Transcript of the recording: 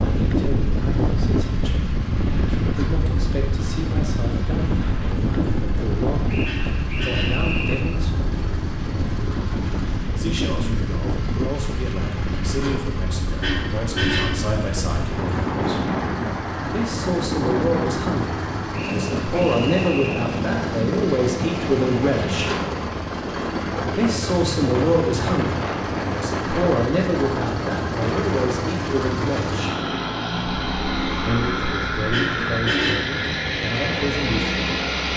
"Teddy," said Sancho, "I did not expect to see myself down here, for what, for around devils?" Seashells from the Gulf, pearls from the Atlantic, obsidian from Mexico, all skies on side by side to make pearls. "This sauce in the royals' honey. Mr. Paul are never without that, they always eat with a relish." "This sauce in the world is honey, and Mr. Paul are never without that, they always eat with a relish." Henry put his dirty clothes curtain down on his knees again.